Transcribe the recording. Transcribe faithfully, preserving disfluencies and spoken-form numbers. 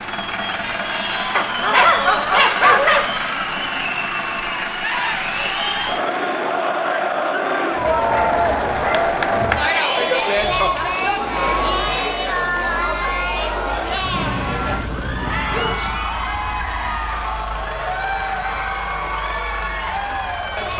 (no speech)